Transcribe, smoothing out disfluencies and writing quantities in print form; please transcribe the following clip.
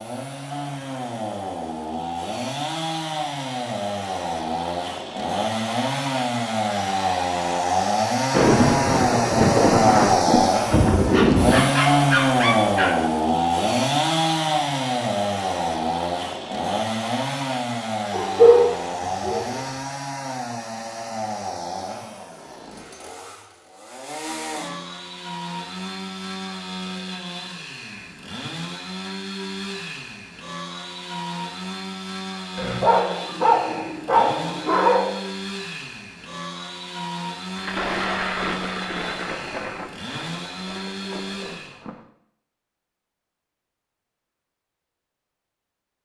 (no speech)